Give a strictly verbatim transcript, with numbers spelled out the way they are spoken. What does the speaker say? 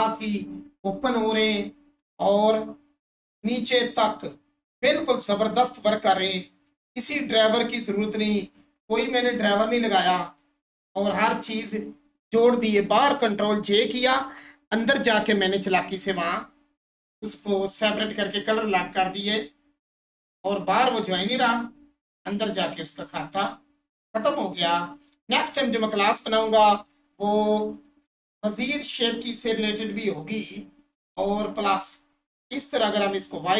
साथ ही ओपन हो रहे हैं और नीचे तक बिल्कुल ज़बरदस्त वर्क कर रहे हैं। किसी ड्राइवर की ज़रूरत नहीं, कोई मैंने ड्राइवर नहीं लगाया और हर चीज़ जोड़ दी है। बाहर कंट्रोल जे किया, अंदर जाके मैंने चालाकी से वहाँ उसको सेपरेट करके कलर लॉक कर दिए और बाहर वो जो ही नहीं रहा, अंदर जाके उसका खाता ख़त्म हो गया। नेक्स्ट टाइम जो मैं क्लास बनाऊंगा वो मज़ीद शेप की से रिलेटेड भी होगी और प्लस इस तरह अगर हम इसको वाइट